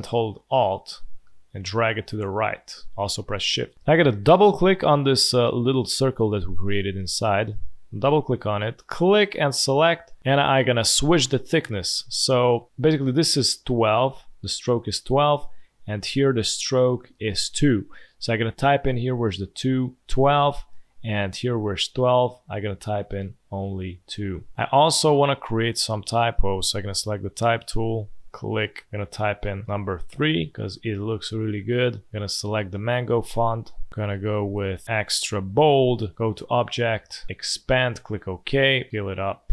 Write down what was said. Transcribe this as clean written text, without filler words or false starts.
hold Alt and drag it to the right. Also press Shift. I gotta double click on this little circle that we created inside. Double click on it, click and select, and I'm gonna switch the thickness. So basically this is 12, the stroke is 12, and here the stroke is 2. So I'm gonna type in here where's the 2, 12, and here where's 12, I'm gonna type in only 2. I also wanna create some typos, so I'm gonna select the type tool, click, I'm gonna type in number 3 because it looks really good. I'm gonna select the Mango font, gonna go with extra bold, go to object, expand, click OK, scale it up